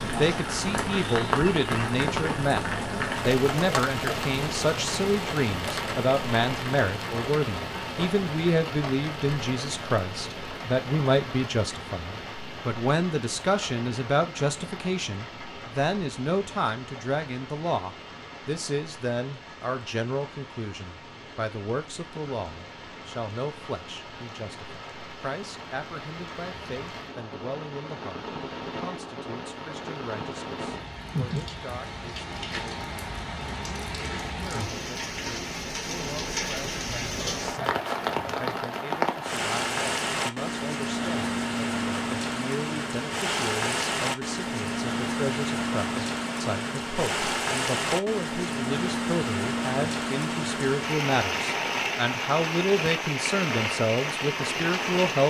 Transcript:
They could see evil rooted in the nature of men. They would never entertain such silly dreams about man's merit or worthiness. Even we have believed in Jesus Christ, that we might be justified. But when the discussion is about justification, then is no time to drag in the law. This is, then, our general conclusion. By the works of the law shall no flesh be justified. Christ, apprehended by faith and dwelling in the heart, constitutes Christian righteousness, for which God is we must understand as merely beneficiaries and recipients of the treasures of Christ, sight of hope, and the whole of his religious pilgrimage adds into spiritual matters, and how little they concern themselves with the spiritual health